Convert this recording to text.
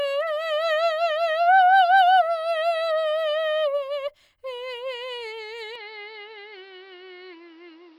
(no speech)